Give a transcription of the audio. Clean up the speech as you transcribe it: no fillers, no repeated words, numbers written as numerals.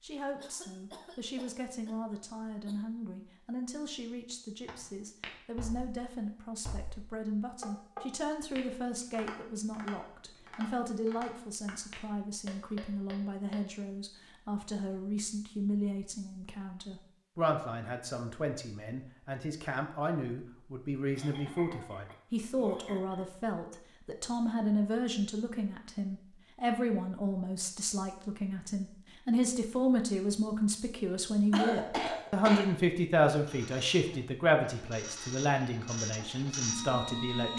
She hoped so, for she was getting rather tired and hungry, and until she reached the gypsies, there was no definite prospect of bread and butter. She turned through the first gate that was not locked, and felt a delightful sense of privacy in creeping along by the hedgerows after her recent humiliating encounter. Granthline had some 20 men, and his camp, I knew, would be reasonably fortified. He thought, or rather felt, that Tom had an aversion to looking at him. Everyone almost disliked looking at him, and his deformity was more conspicuous when he walked. At 150,000 feet, I shifted the gravity plates to the landing combinations and started the electric